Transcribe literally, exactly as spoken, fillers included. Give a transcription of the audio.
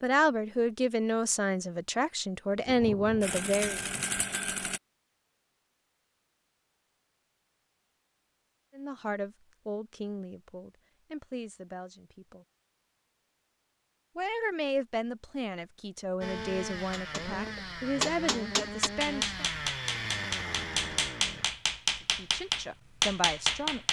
But Albert, who had given no signs of attraction toward any one of the very in the heart of old King Leopold, and pleased the Belgian people. Whatever may have been the plan of Quito in the days of Huayna Capac, it is evident that the Spanish Pichincha, done by astronomers,